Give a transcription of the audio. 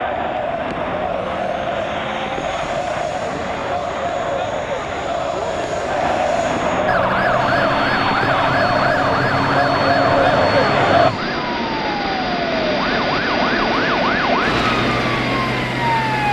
(no speech)